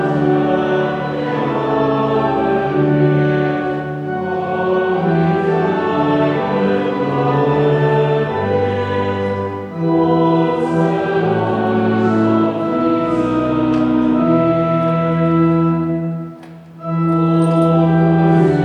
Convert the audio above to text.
(no speech)